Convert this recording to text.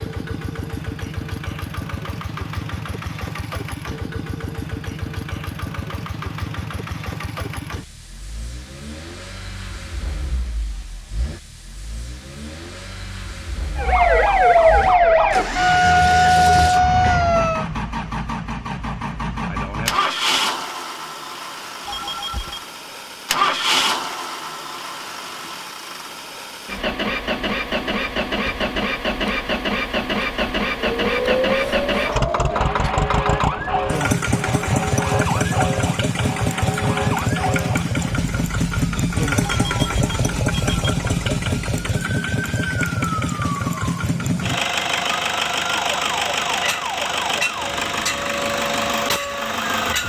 (no speech)